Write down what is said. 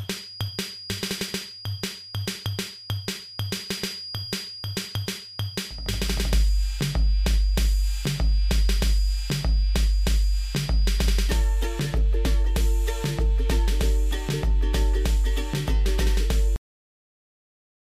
(no speech)